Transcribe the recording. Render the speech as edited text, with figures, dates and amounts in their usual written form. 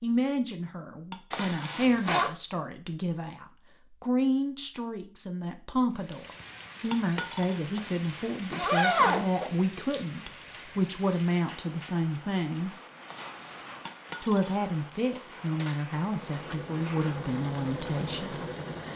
Imagine her when a hairdall started to give out green streaks in that pompadour. He might say that he couldn't afford to tell her that we couldn't, which would amount to the same thing. To have had him fixed, no matter how effective, would have been a limitation.